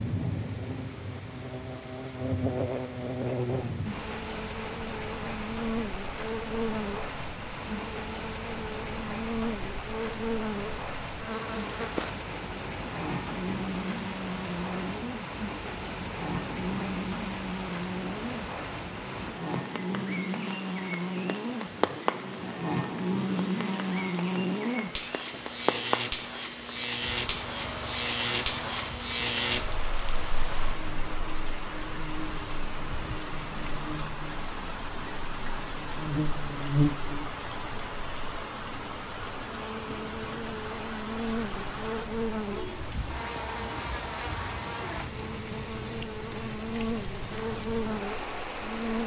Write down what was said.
(no speech)